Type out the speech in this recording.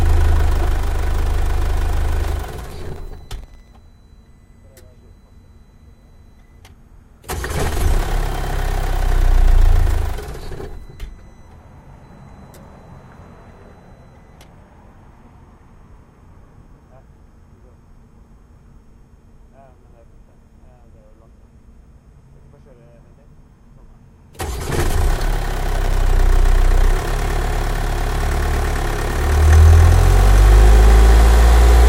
(no speech)